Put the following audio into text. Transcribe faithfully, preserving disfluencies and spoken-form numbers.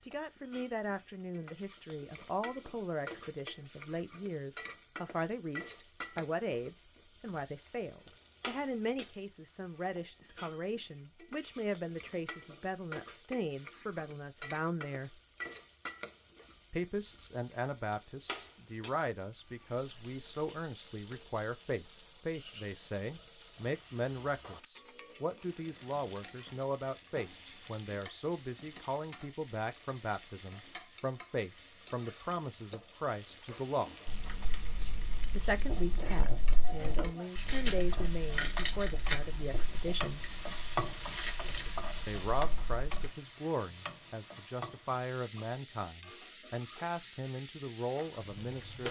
He got for me that afternoon the history of all the polar expeditions of late years, how far they reached, by what aids, and why they failed. They had in many cases some reddish discoloration, which may have been the traces of betel nut stains, for betel nuts abound there. Papists and Anabaptists deride us because we so earnestly require faith. Faith, they say, make men reckless. What do these law-workers know about faith when they are so busy calling people back from baptism, from faith, from the promises of Christ to the law? The second week passed, and only ten days remained before the start of the expedition. They robbed Christ of his glory as the justifier of mankind, and cast him into the role of a minister